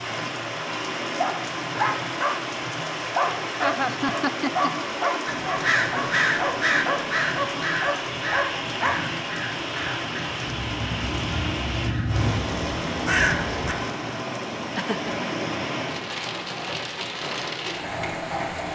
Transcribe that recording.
(no speech)